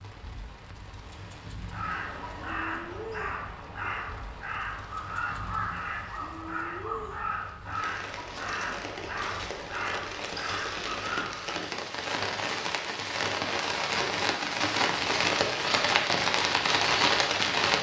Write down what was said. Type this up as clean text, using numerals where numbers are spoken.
(no speech)